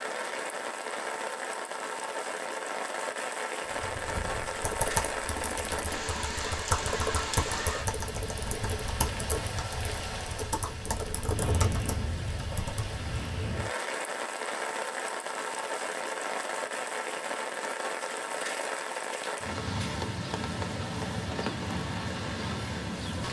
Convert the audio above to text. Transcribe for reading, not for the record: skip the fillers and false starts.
(no speech)